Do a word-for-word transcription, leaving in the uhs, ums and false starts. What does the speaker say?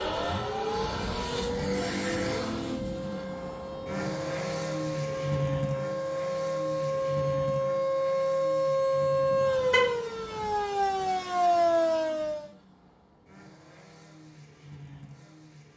(no speech)